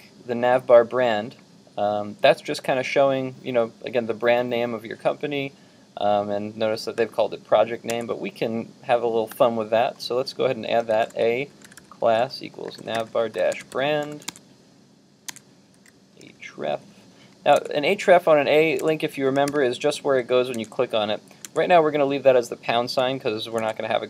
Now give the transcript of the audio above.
the Navbar brand. That's just kind of showing, again, the brand name of your company, and notice that they've called it project name, but we can have a little fun with that. So let's go ahead and add that. A class equals navbar-brand href. Now, an href on an A link, if you remember, is just where it goes when you click on it. Right now we're going to leave that as the # because we're not going to have a